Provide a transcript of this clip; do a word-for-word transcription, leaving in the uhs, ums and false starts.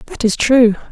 That is true.